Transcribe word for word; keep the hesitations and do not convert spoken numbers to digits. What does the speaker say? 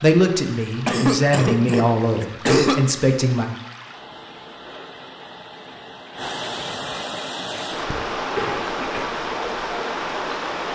They looked at me, examining me all over, inspecting my...